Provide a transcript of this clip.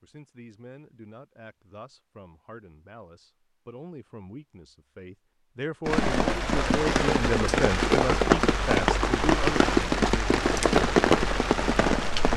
For since these men do not act thus from hardened malice, but only from weakness of faith, therefore, in order to avoid doing them offense, we must keep fast to do other things.